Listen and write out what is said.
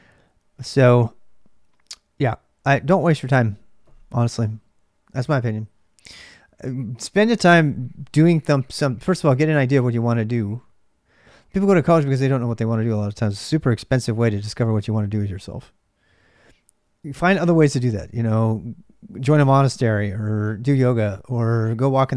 So, yeah, don't waste your time, honestly. That's my opinion. Spend your time doing first of all, get an idea of what you want to do. People go to college because they don't know what they want to do a lot of times. It's a super expensive way to discover what you want to do with yourself. You find other ways to do that. You know, join a monastery or do yoga or go walk in